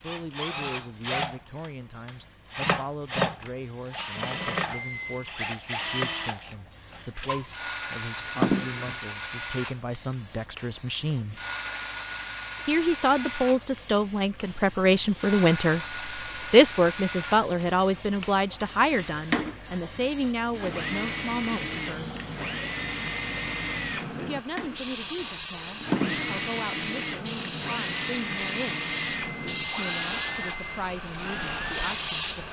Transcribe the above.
early laborers of the old Victorian times had followed that dray horse and all such living force producers to extinction. The place of his costly muscles was taken by some dexterous machine. Here he sawed the poles to stove lengths in preparation for the winter. This work Mrs. Butler had always been obliged to hire done, and the saving now was of no small moment to her. If you have nothing for me to do just now, I'll go out and whistle into the farm and bring you more in, he announced, to the surprise and amusement of the occupants of the